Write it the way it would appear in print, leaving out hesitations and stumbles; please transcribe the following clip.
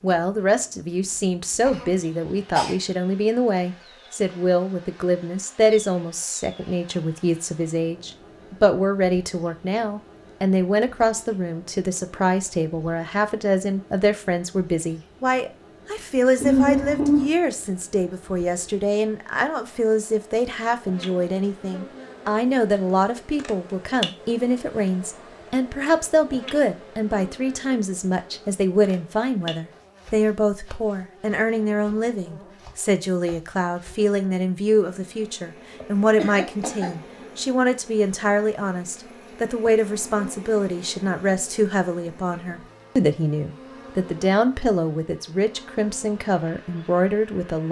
"Well, the rest of you seemed so busy that we thought we should only be in the way," said Will with a glibness that is almost second nature with youths of his age. "But we're ready to work now." And they went across the room to the surprise table where 6 of their friends were busy. "Why, I feel as if I'd lived years since day before yesterday, and I don't feel as if they'd half enjoyed anything. I know that a lot of people will come, even if it rains, and perhaps they'll be good and buy 3 times as much as they would in fine weather." "They are both poor and earning their own living," said Julia Cloud, feeling that in view of the future and what it might contain, she wanted to be entirely honest, that the weight of responsibility should not rest too heavily upon her. That he knew that the down pillow with its rich crimson cover embroidered with a